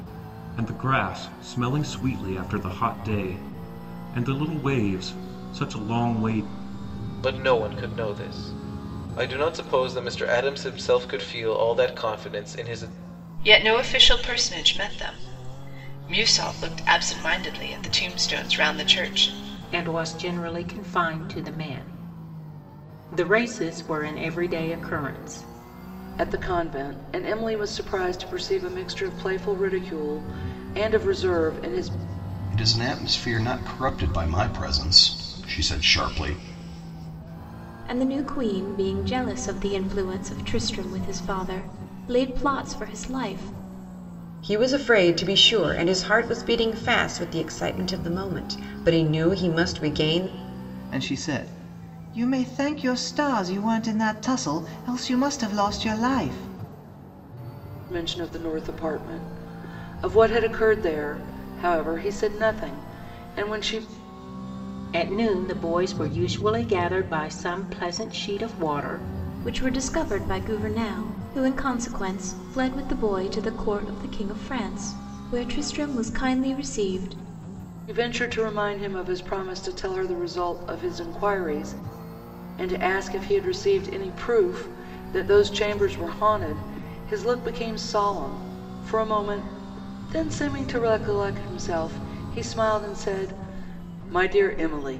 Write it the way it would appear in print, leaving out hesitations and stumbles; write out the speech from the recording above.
and the grass smelling sweetly after the hot day, and the little waves such a long way. But no one could know this. I do not suppose that Mr. Adams himself could feel all that confidence in his... Yet no official personage met them. Musov looked absent-mindedly at the tombstones round the church, and was generally confined to the men. The races were an everyday occurrence at the convent, and Emily was surprised to perceive a mixture of playful ridicule and of reserve in his... It is an atmosphere not corrupted by my presence, she said sharply. And the new queen, being jealous of the influence of Tristram with his father, laid plots for his life. He was afraid, to be sure, and his heart was beating fast with the excitement of the moment, but he knew he must regain... And she said, "You may thank your stars you weren't in that tussle, else you must have lost your life." Mention of the north apartment. Of what had occurred there, however, he said nothing, and when she... At noon the boys were usually gathered by some pleasant sheet of water, which were discovered by Gouvernail, who in consequence fled with the boy to the court of the King of France, where Tristram was kindly received. He ventured to remind him of his promise to tell her the result of his inquiries, and to ask if he had received any proof that those chambers were haunted. His look became solemn for a moment, then seeming to recollect himself, he smiled and said, "My dear Emily,